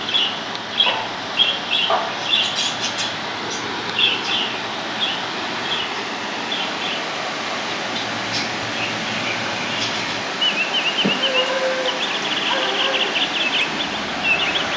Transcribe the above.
(no speech)